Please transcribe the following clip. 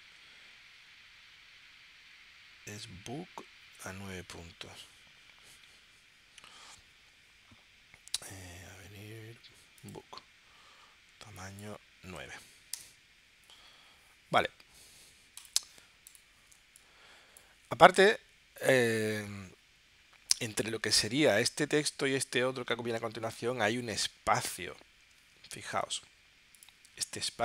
es book a 9 puntos. A venir book. Tamaño 9. Vale. Aparte, entre lo que sería este texto y este otro que viene a continuación hay un espacio. Fijaos. Este espacio